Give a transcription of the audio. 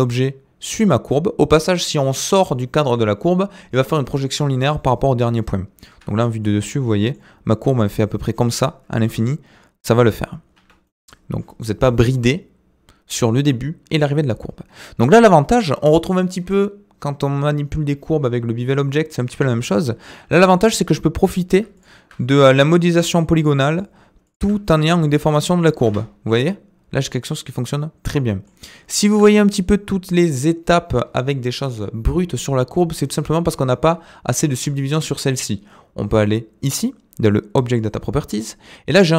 L'objet suit ma courbe. Au passage, si on sort du cadre de la courbe, il va faire une projection linéaire par rapport au dernier point. Donc là, en vue de dessus, vous voyez, ma courbe elle fait à peu près comme ça, à l'infini. Ça va le faire. Donc, vous n'êtes pas bridé sur le début et l'arrivée de la courbe. Donc là, l'avantage, on retrouve un petit peu, quand on manipule des courbes avec le Bevel Object, c'est un petit peu la même chose. Là, l'avantage, c'est que je peux profiter de la modélisation polygonale tout en ayant une déformation de la courbe. Vous voyez ? Là, j'ai quelque chose qui fonctionne très bien. Si vous voyez un petit peu toutes les étapes avec des choses brutes sur la courbe, c'est tout simplement parce qu'on n'a pas assez de subdivision sur celle-ci. On peut aller ici, dans le Object Data Properties, et là, j'ai